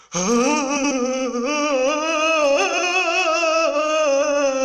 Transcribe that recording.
(no speech)